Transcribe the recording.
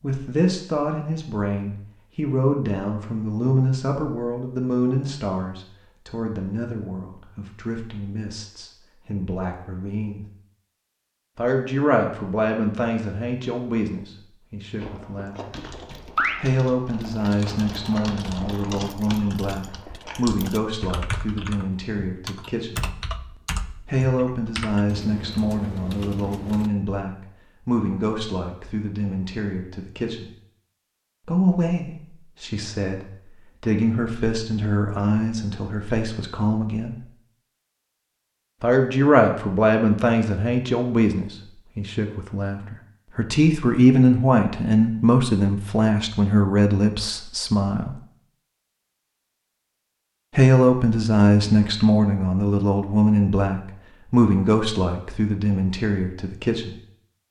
With this thought in his brain, he rode down from the luminous upper world of the moon and stars toward the nether world of drifting mists and black ravines. "Serves you right for blabbing things that ain't your business," he shook with a laugh. Hale opened his eyes next morning and they were both one in black, moving ghost-like through the dim interior to the kitchen. Hale opened his eyes next morning on the little old woman in black, moving ghost-like through the dim interior to the kitchen. "Go away," she said, digging her fist into her eyes until her face was calm again. "Serves you right for blabbing things that ain't your business," he shook with laughter. Her teeth were even and white, and most of them flashed when her red lips smiled. Hale opened his eyes next morning on the little old woman in black, moving ghost-like through the dim interior to the kitchen.